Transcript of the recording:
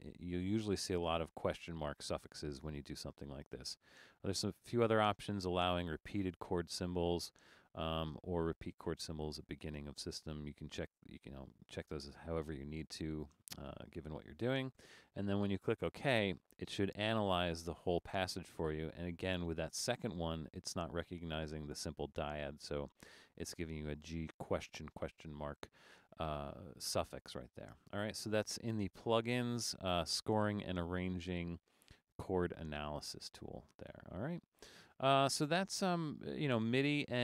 you usually see a lot of question mark suffixes when you do something like this. There's a few other options allowing repeated chord symbols or repeat chord symbols at beginning of system. You can check those however you need to, given what you're doing. And then when you click OK, it should analyze the whole passage for you. And again, with that second one, it's not recognizing the simple dyad, so it's giving you a G question mark suffix right there. All right, so that's in the plugins, scoring and arranging chord analysis tool there. All right, so that's MIDI and